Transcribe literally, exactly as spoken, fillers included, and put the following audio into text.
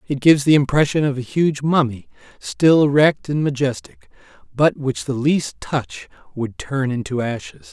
It gives the impression of a huge mummy, still erect and majestic, but which the least touch would turn into ashes.